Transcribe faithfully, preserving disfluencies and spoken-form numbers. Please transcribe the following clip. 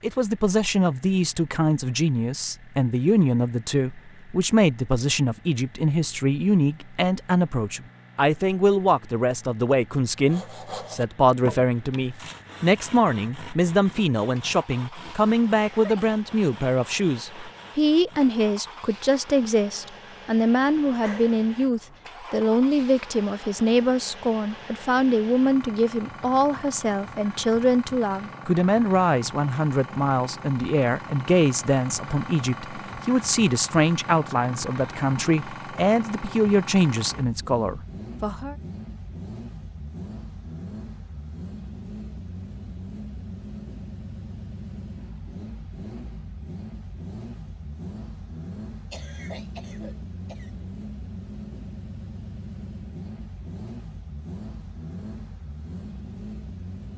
It was the possession of these two kinds of genius, and the union of the two, which made the position of Egypt in history unique and unapproachable. "I think we'll walk the rest of the way, Coonskin," said Pod, referring to me. Next morning, Miss Damfino went shopping, coming back with a brand new pair of shoes. He and his could just exist, and the man who had been in youth the lonely victim of his neighbor's scorn had found a woman to give him all herself and children to love. Could a man rise one hundred miles in the air and gaze thence upon Egypt, he would see the strange outlines of that country and the peculiar changes in its color. For her,